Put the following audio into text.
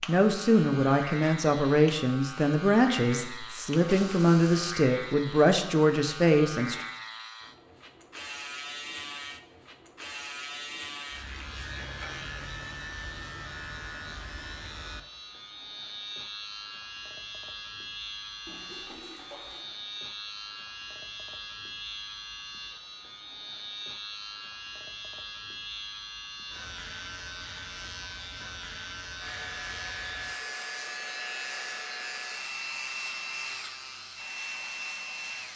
No sooner would I commence operations than the branches, slipping from under the stick, would brush George's face and